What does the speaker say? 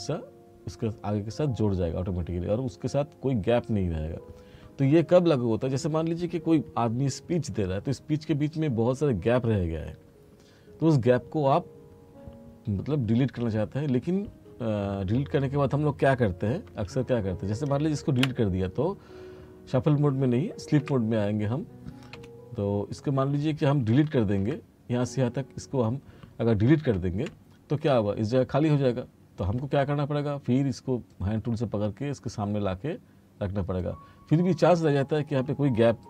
उसके आगे के साथ जुड़ जाएगा ऑटोमेटिकली और उसके साथ कोई गैप नहीं रहेगा। तो ये कब लागू होता है? जैसे मान लीजिए कि कोई आदमी स्पीच दे रहा है तो स्पीच के बीच में बहुत सारे गैप रह गया है, तो उस गैप को आप मतलब डिलीट करना चाहते हैं। लेकिन डिलीट करने के बाद हम लोग क्या करते हैं, अक्सर क्या करते हैं, जैसे मान लीजिए इसको डिलीट कर दिया तो शफल मोड में नहीं स्लीप मोड में आएंगे हम। तो इसको मान लीजिए कि हम डिलीट कर देंगे, यहाँ से यहाँ तक इसको हम अगर डिलीट कर देंगे तो क्या होगा, इस जगह खाली हो जाएगा। तो हमको क्या करना पड़ेगा, फिर इसको हैंड टूल से पकड़ के इसके सामने ला के रखना पड़ेगा। फिर भी चांस रह जाता है कि यहाँ पे कोई गैप